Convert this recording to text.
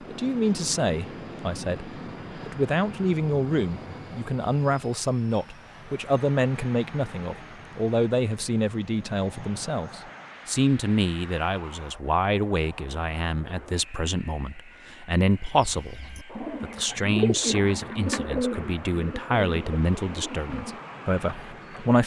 "Do you mean to say," I said, "that without leaving your room, you can unravel some knot which other men can make nothing of, although they have seen every detail for themselves?" It seemed to me that I was as wide awake as I am at this present moment, and impossible that the strange series of incidents could be due entirely to mental disturbance. However, when I